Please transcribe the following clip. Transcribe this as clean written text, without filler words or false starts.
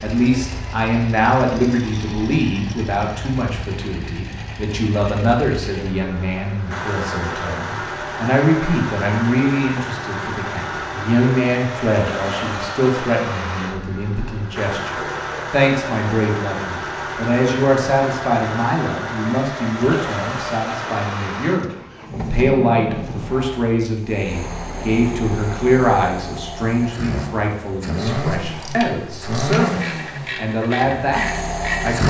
At least I am now at liberty to believe, without too much fatuity, that you love another," said the young man in a caressing tone. "And I repeat that I am really interested for the Count." The young man fled while she was still threatening him with an impotent gesture. "Thanks, my brave lover; but as you are satisfied of my love, you must in your turn satisfy me of yours." The pale light of the first rays of day gave to her clear eyes a strangely frightful expression. "Oh, so! And a lad that? I